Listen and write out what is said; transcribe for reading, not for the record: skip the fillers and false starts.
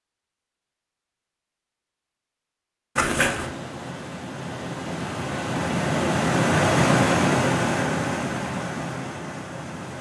(no speech)